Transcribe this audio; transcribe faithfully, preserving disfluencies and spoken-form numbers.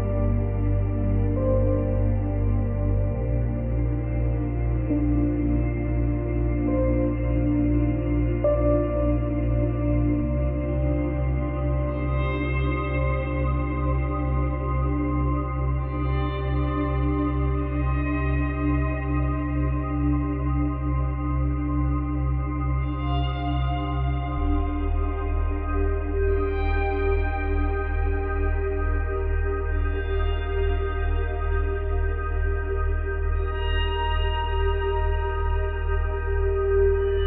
(no speech)